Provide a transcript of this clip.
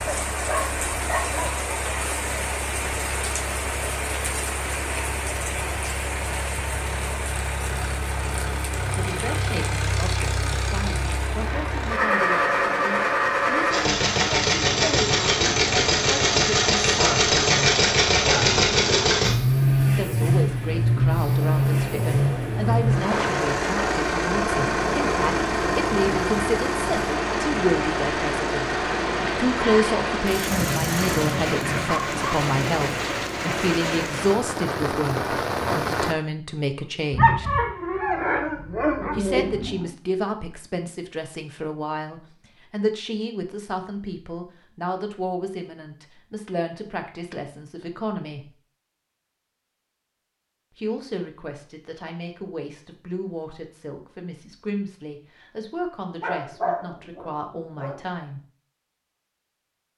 Close occupation of my niggle had its effects upon my health, and feeling exhausted with work, I determined to make a change. She said that she must give up expensive dressing for a while, and that she, with the southern people, now that war was imminent, must learn to practice lessons of economy. She also requested that I make a waist of blue-watered silk for Mrs. Grimsley, as work on the dress would not require all my time.